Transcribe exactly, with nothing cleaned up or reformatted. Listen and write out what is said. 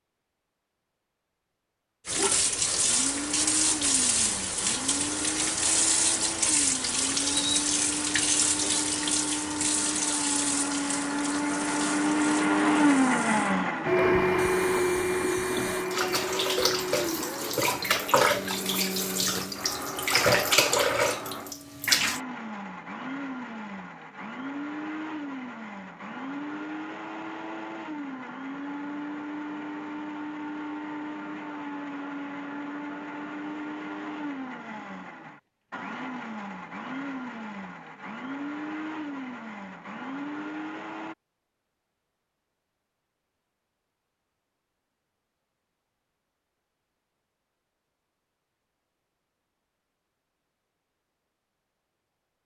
(no speech)